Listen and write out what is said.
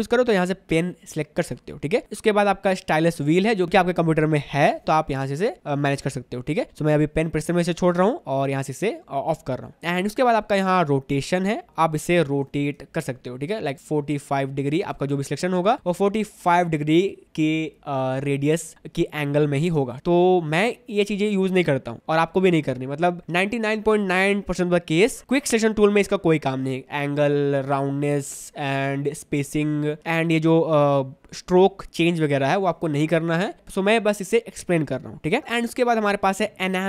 Use करो तो यहाँ से पेन सिलेक्ट कर सकते हो, ठीक है। इसके बाद आपका स्टाइलस व्हील है जो कि आपके कंप्यूटर में है, तो आप यहाँ से मैनेज कर सकते हो, ठीक है। तो मैं अभी पेन प्रेशर में से छोड़ रहा हूँ और यहाँ से इसे ऑफ कर रहा हूँ। एंड उसके बाद आपका यहाँ रोटेशन है, आप इसे रोटेट कर सकते हो, ठीक है। लाइक 45 डिग्री आपका जो भी सिलेक्शन होगा वो 45 डिग्री की रेडियस की एंगल में ही होगा। तो मैं ये चीजें यूज नहीं करता हूँ और आपको भी नहीं करनी, मतलब 99.9% of the case quick selection tool में इसका कोई काम नहीं है। Angle, roundness and spacing and ये जो स्ट्रोक चेंज वगैरह है वो आपको नहीं करना है। सो मैं बस इसे एक्सप्लेन कर रहा हूँ, ठीक है। एंड उसके बाद हमारे पास है एनहांस